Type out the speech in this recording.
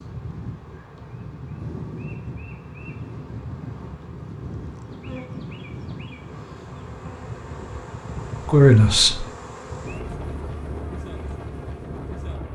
Quirinus.